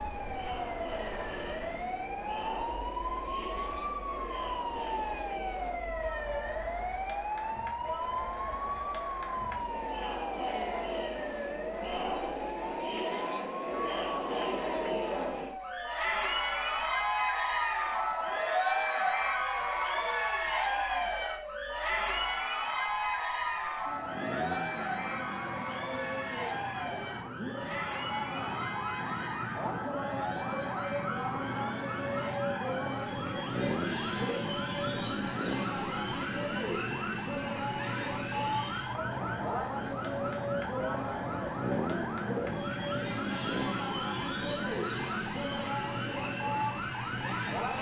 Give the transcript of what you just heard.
(no speech)